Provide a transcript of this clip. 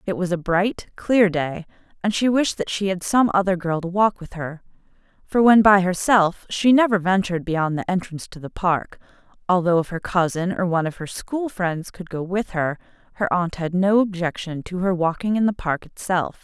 It was a bright, clear day, and she wished that she had some other girl to walk with her. For when by herself, she never ventured beyond the entrance to the park, although if her cousin or one of her school friends could go with her, her aunt had no objection to her walking in the park itself.